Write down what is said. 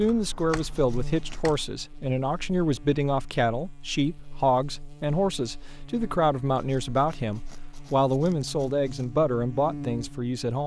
Soon the square was filled with hitched horses, and an auctioneer was bidding off cattle, sheep, hogs, and horses to the crowd of mountaineers about him, while the women sold eggs and butter and bought things for use at home.